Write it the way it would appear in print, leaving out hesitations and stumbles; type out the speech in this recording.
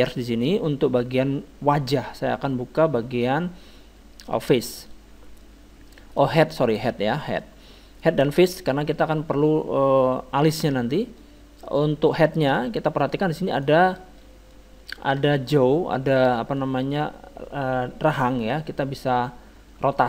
Di sini untuk bagian wajah saya akan buka bagian face. Head ya, head dan face, karena kita akan perlu alisnya nanti. Untuk headnya kita perhatikan di sini ada jaw, ada rahang ya, kita bisa rotasi